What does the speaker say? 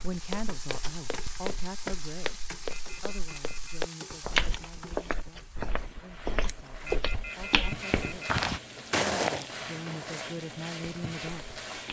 When candles are out, all cats are gray. Otherwise, Jilly Nichols knows My Lady Macbeth. When candles are out, all cats are gray. Otherwise, Jilly Nichols good as My Lady Macbeth.